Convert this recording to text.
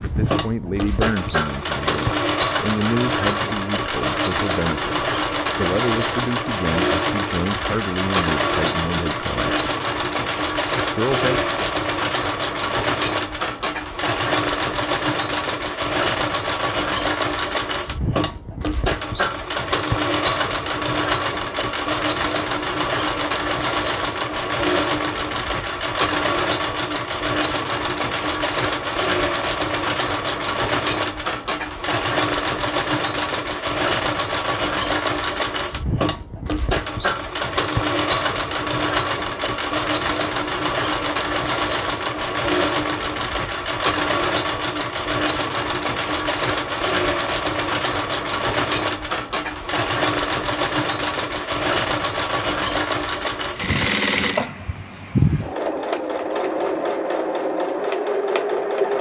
At this point, Lady Bernstein entered the room, and the news had to be retold for her benefit. The letter was produced again, and she joined heartily in the excitement and her triumph. Girls had